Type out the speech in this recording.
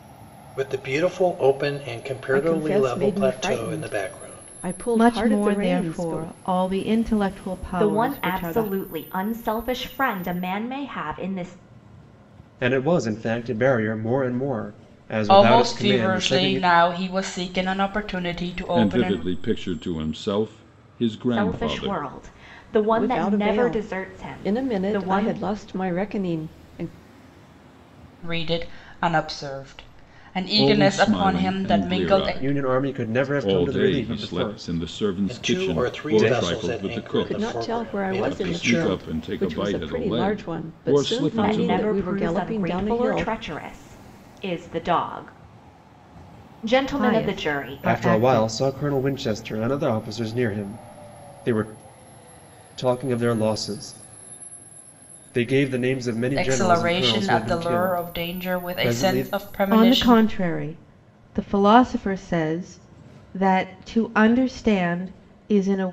With the beautiful, open, and comparatively level plateau in the background. I pulled much more, therefore, all the intellectual powers. The one absolutely unselfish friend a man may have in this. And it was, in fact, a barrier more and more. As almost feverishly now he was seeking an opportunity to open and vividly pictured to himself his grandfather. Selfish world. The one that never deserts him. In a minute I had lost my reckoning. Read it unobserved. An eagerness upon him that mingled. The Union Army could never have come to the relief of the slept in the servant's kitchen or trifled with the cook. Could not tell where I was in the sneak up and take a bite at a leg, or slip into the. We were galloping down a hill. Or treacherous is the dog. Gentlemen of the jury. After a while, saw Colonel Winchester and other officers near him. They were talking of their losses. They gave the names of many generals and colonels who had been killed. Exhilaration at the lure of danger with a sense of premonition. On the contrary, the philosopher says that to understand is in a